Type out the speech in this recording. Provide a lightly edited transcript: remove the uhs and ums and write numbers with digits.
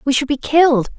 We should be killed.